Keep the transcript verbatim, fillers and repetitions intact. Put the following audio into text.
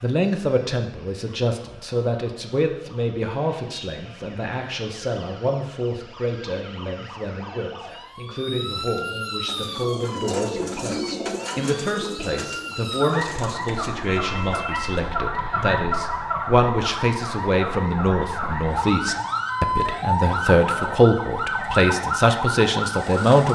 The length of a temple is adjusted so that its width may be half its length and the actual cella one-fourth greater in length than in width, including the hall in which the folding doors are placed. In the first place, the warmest possible situation must be selected, that is, one which faces away from the north and northeast, and the third for cold port, placed in such positions that the amount of